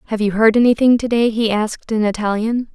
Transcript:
"Have you heard anything today?" he asked in Italian.